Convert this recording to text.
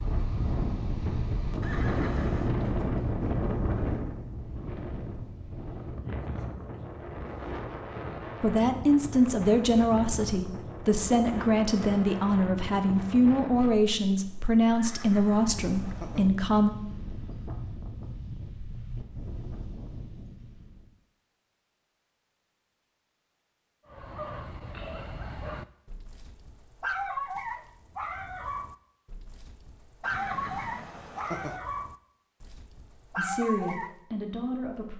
For that instance of their generosity, the Senate granted them the honor of having funeral orations pronounced in the rostrum in common. Syria, and a daughter of a